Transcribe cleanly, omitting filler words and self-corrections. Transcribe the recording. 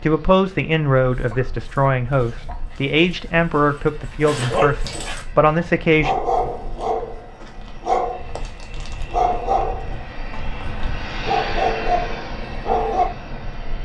To oppose the inroad of this destroying host, the aged emperor took the field in person, but on this occasion